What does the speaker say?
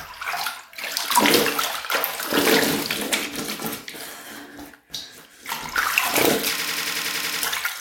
(no speech)